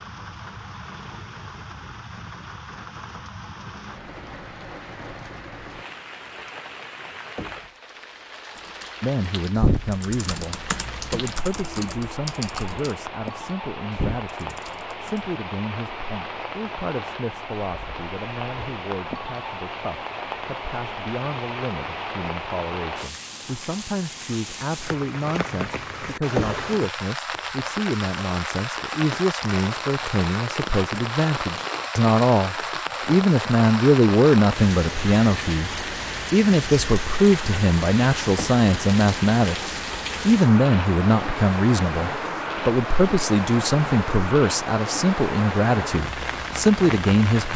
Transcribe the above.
Man who would not become reasonable, but would purposely do something perverse out of simple ingratitude, simply to gain his point. It was part of Smith's philosophy that a man who wore detachable cuffs had passed beyond the limit of human toleration. We sometimes choose absolute nonsense because in our foolishness we see in that nonsense the easiest means for attaining a supposed advantage. Not all. Even if man really were nothing but a piano key, even if this were proved to him by natural science and mathematics, even then he would not become reasonable, but would purposely do something perverse out of simple ingratitude, simply to gain his